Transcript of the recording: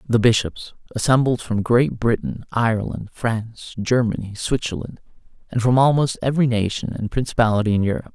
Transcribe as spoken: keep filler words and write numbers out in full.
The bishops, assembled from Great Britain, Ireland, France, Germany, Switzerland, and from almost every nation and principality in Europe,